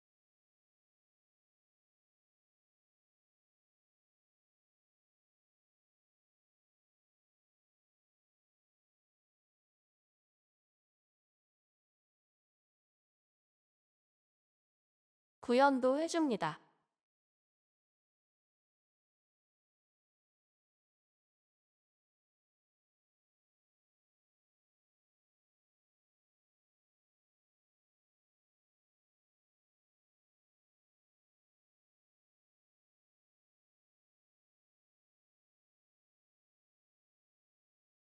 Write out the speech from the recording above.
구현도 해줍니다.